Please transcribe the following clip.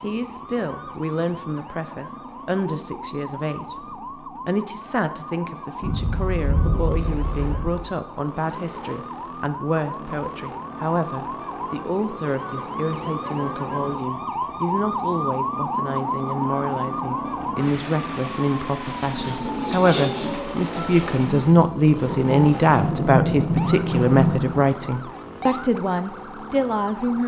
He is still, we learn from the preface, under 6 years of age, and it is sad to think of the future career of a boy who is being brought up on bad history and worse poetry. However, the author of this irritating little volume is not always botanising and moralising in this reckless and improper fashion. However, Mr. Buchan does not leave us in any doubt about his particular method of writing. Suspected one, Dilla, whom her